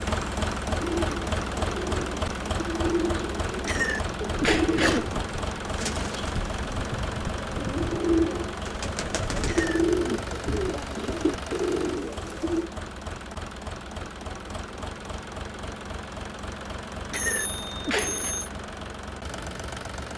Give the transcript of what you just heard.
(no speech)